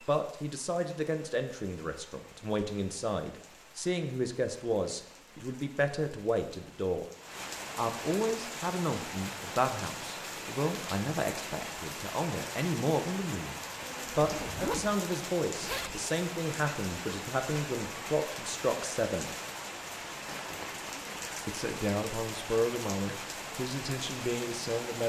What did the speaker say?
But he decided against entering the restaurant and waiting inside. Seeing who his guest was, it would be better to wait at the door. I've always had a notion of that house, although I never expected to own it any more than the moon. But at the sound of his voice, the same thing happened that had happened when the clock had struck 7. It sat down upon the spur of the moment, his attention being the sound of